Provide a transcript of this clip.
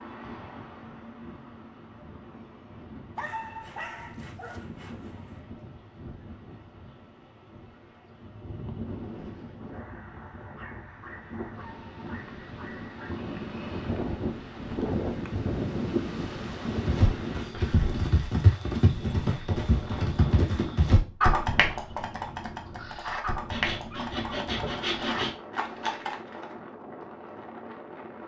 (no speech)